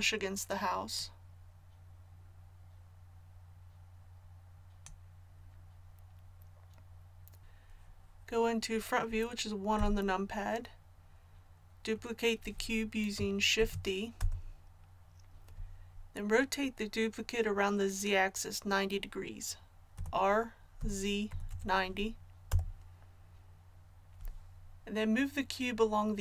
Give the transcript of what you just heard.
push against the house. Go into front view, which is 1 on the numpad. Duplicate the cube using Shift D. Then rotate the duplicate around the Z-axis 90 degrees. RZ90. And then move the cube along the